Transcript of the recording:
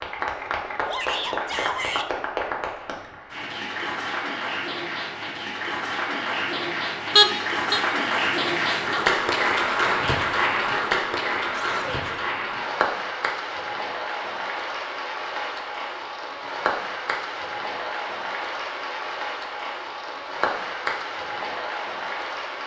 What are you doing?